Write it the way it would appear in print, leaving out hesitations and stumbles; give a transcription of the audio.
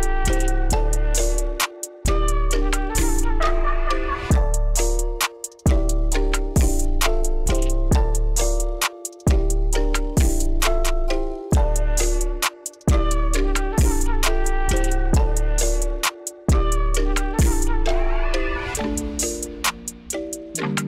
(no speech)